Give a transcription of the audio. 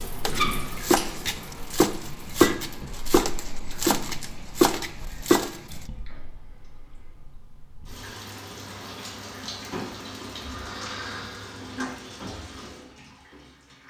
(no speech)